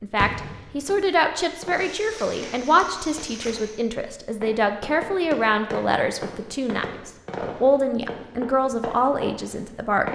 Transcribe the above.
In fact, he sorted out chips very cheerfully and watched his teachers with interest as they dug carefully around the letters with the 2 knives, old and young, and girls of all ages into the bargain.